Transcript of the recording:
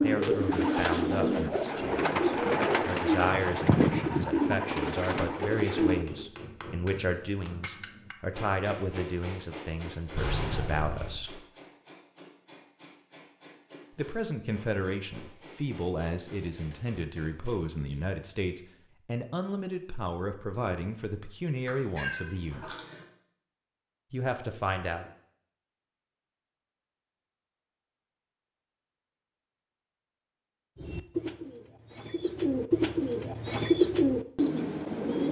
They are literally bound up in its chains. Our desires, ambitions, and affections are but various ways in which our doings are tied up with the doings of things and persons about us. The present Confederation, feeble as it is intended to repose in the United States, an unlimited power of providing for the pecuniary wants of the Union. You have to find out.